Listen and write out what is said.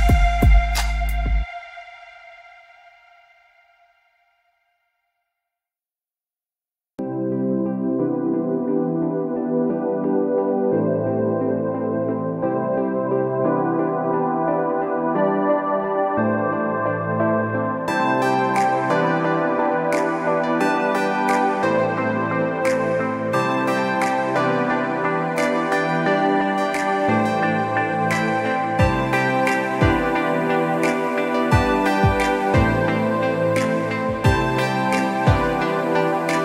(no speech)